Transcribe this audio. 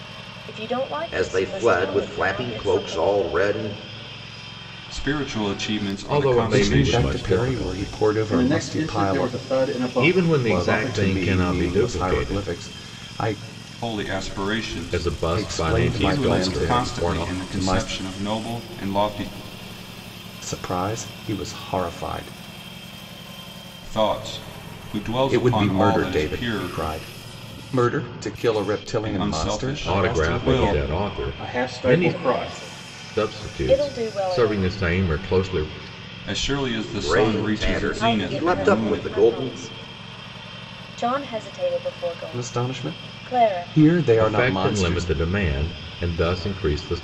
as they fled with flapping cloaks all red and... Spiritual achievements are the combination of Perry or reportive or musty pile of... Even when the exact thing cannot be duplicated. Holy aspiration as a bust by even when it's constantly in the conception of noble and lofty. Surprise, he was horrified. Thoughts, who dwells it would be murder, David, he cried. Murder? To kill a reptilian monster? Autograph of a dead author. A half-stifled cry. Substitutes, serving the same or closely. As surely as the sun reaches its zenith, he leapt up with the Goldens. John hesitated before going. In astonishment? Clara. Here they are not monsters. Affect and limit the demand, and thus increase the